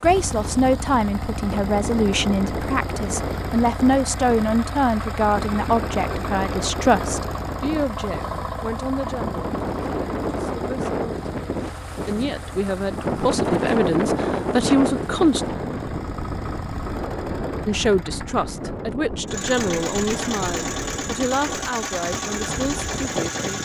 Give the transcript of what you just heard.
Grace lost no time in putting her resolution into practice, and left no stone unturned regarding the object of her distrust. The object went on the jungle, and yet we have had positive evidence that he was a constant and showed distrust, at which the general only smiled, but he laughed outright when the still stupid